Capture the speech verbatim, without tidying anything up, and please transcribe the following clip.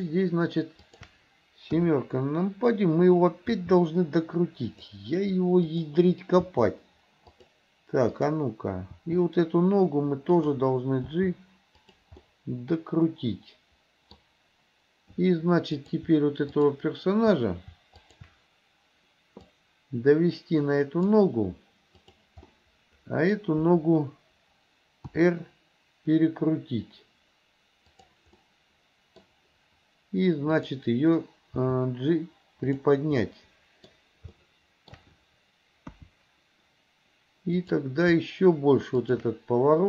Здесь, значит, семерка на нампаде. Мы его опять должны докрутить. Я его ядрить копать. Так, а ну-ка. И вот эту ногу мы тоже должны G докрутить. И значит теперь вот этого персонажа довести на эту ногу, а эту ногу R перекрутить. И значит ее э, G приподнять. И тогда еще больше вот этот поворот